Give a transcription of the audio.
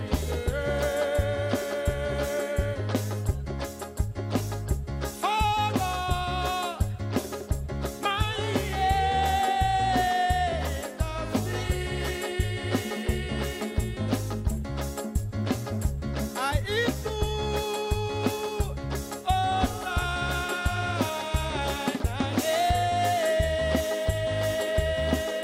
(no speech)